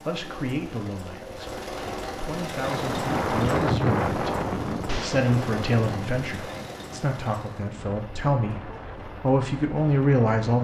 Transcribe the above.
Let's create the low light. 20,000 feet setting for a tale of adventure. Let's not talk like that, Philip. Tell me. Oh, if you could only realize all